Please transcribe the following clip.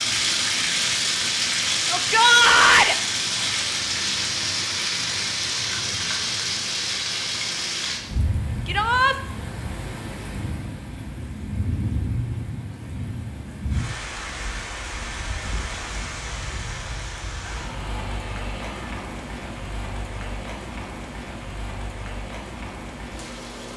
Oh, God! Get off!